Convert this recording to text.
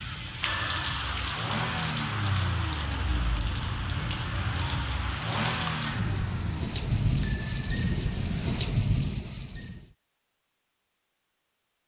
(no speech)